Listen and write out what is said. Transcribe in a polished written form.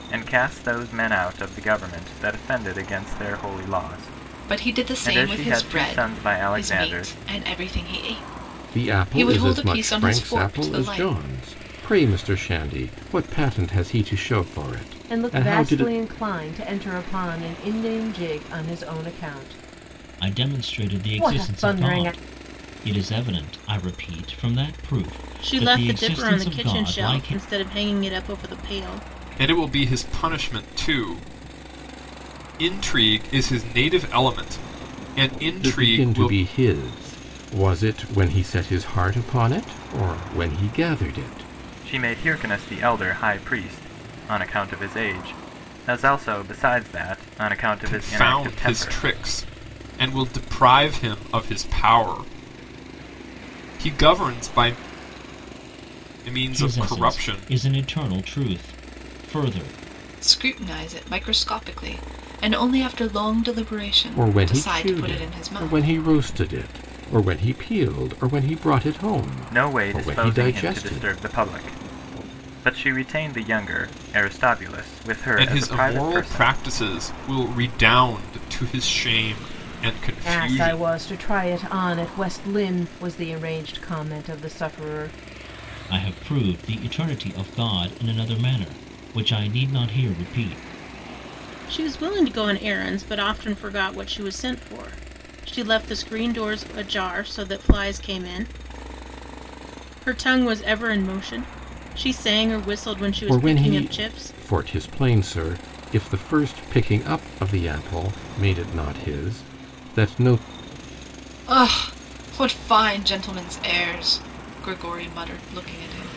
and cast those men out of the government that offended against their holy laws. But he did the same with his bread, his meat, and everything he ate. The apple he would is hold as much Frank's apple as John's. Pray, Mr. Shandy, what patent has he to show for it? And looked vastly inclined to enter upon an Indian jig on his own account. I demonstrated the existence of God. It is evident, I repeat, from that proof she that left the dipper on the kitchen shelf instead of hanging it up over the pail. And it will be his punishment, too. Intrigue is his native element, and intrigue will be his. Was it when he set his heart upon it, or when he gathered it? She made Hyrcanus the elder high priest, on account of his age, as also, besides that, on account of his inactive temper. His tricks, and will deprive him of his power. He governs by means of corruption. Is an eternal truth. Further, scrutinize it microscopically, and only after long deliberation or when decide to put it in his mouth. Or when he roasted it, or when he peeled, or when he brought it home. No way disposing him to disturb the public. But she retained the younger, Aristobulus, with her as a private person. And his immoral practices will redound to his shame and confusion. Ass I was to try it on at West Lynne, was the arranged comment of the sufferer. I have proved the eternity of God in another manner, which I need not here repeat. She was willing to go on errands, but often forgot what she was sent for. She left the screen doors ajar so that flies came in. Her tongue was ever in motion. She sang or whistled when she was picking up chips. For 'tis plain, sir, if the first picking up of the apple made it not his, that no... Ugh! What fine gentleman's airs! Grigori muttered, looking at him.